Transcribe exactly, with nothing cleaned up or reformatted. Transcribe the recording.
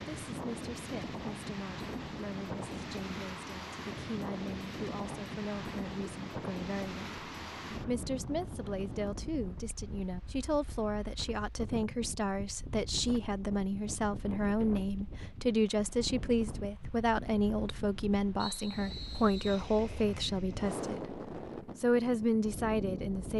"This is Mister Smith, Mister Martin," murmured Missus Jane Blaisdell to the keen-eyed man, who also, for no apparent reason, grew very red. "Mister Smith's a Blaisdell, too, distant you know." She told Flora that she ought to thank her stars that she had the money herself in her own name, to do just as she pleased with, without any old fogey men bossing her. "Point, your whole faith shall be tested. So it has been decided in the